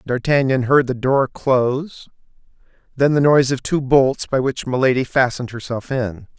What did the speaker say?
D'Artagnan heard the door close, then the noise of 2 bolts by which Milady fastened herself in.